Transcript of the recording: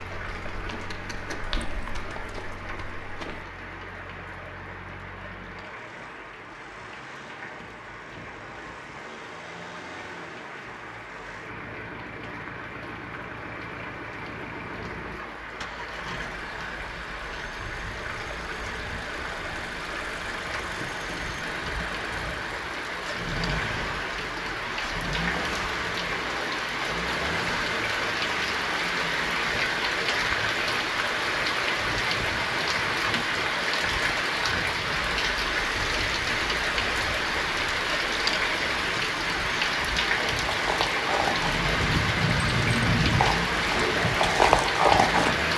(no speech)